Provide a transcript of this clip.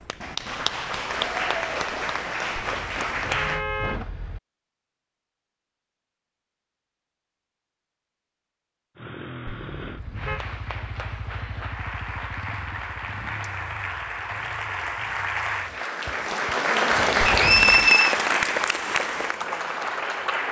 (no speech)